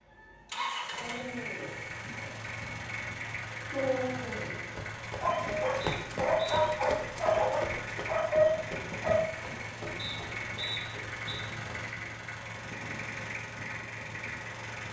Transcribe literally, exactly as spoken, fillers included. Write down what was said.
(no speech)